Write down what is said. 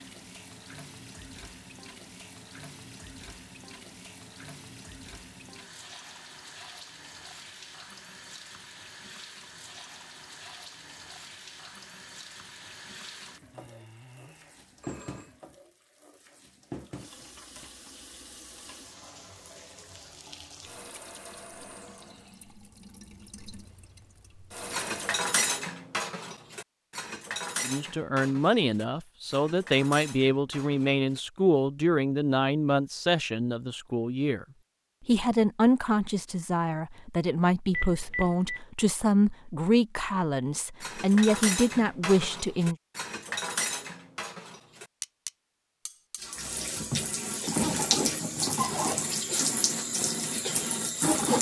To earn money enough so that they might be able to remain in school during the 9-month session of the school year. He had an unconscious desire that it might be postponed to some Greek kalends, and yet he did not wish to